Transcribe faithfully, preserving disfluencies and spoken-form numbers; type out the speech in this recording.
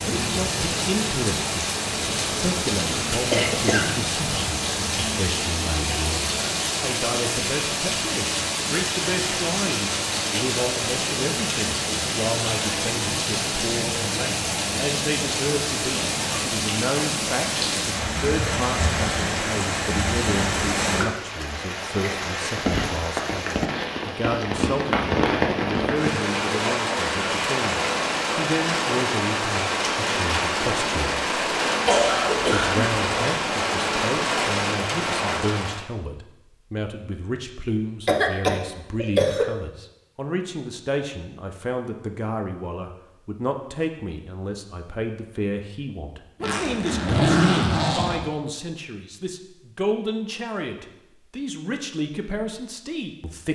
için üretti. Circular iletişim beşliği. Hey guy, that's the best technique. Drink the best wine. Live on the best of everything. While they defend just poor and that. As they deserve to be. It is a known fact that third-class company owners that are never increase the luxuries of first and second-class company. Regard themselves as and refer to them with a monster of the king. He then wears a repay to costume. His round hat with his coat and a magnificent burnished helmet, mounted with rich plumes of various brilliant colours. On reaching the station, I found that the Gariwala would not take me unless I paid the fare he wanted. What in this bygone centuries, this golden chariot, these richly caparisoned steeds?